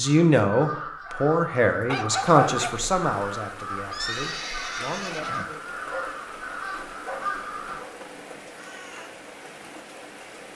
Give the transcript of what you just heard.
As you know, poor Harry was conscious for some hours after the accident, long enough